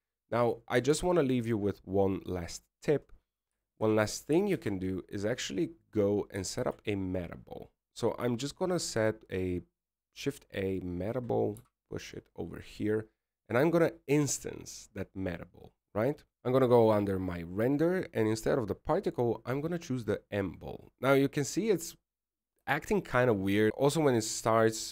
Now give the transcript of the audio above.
Now, I just want to leave you with one last tip. One last thing you can do is actually go and set up a metable. So I'm just going to set a Shift-A metable, push it over here, and I'm going to instance that metable, right? I'm going to go under my render, and instead of the particle, I'm going to choose the embl. Now you can see it's acting kind of weird. Also, when it starts